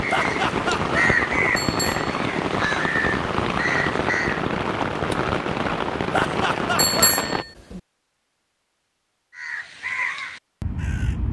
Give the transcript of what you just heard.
(no speech)